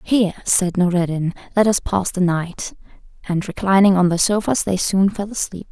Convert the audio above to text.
"Here," said Noureddin, "let us pass the night." And reclining on the sofas, they soon fell asleep.